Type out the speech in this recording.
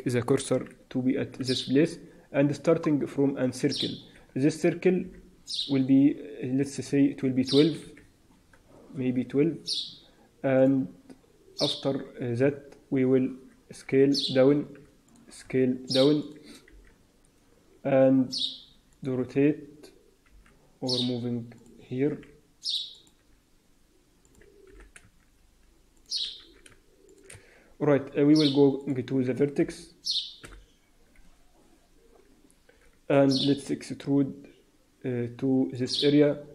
the cursor to be at this place, and starting from a circle. This circle will be, let's say it will be 12, maybe 12, and after that we will scale down, and rotate or moving here. Alright, we will go to the vertex and let's extrude to this area.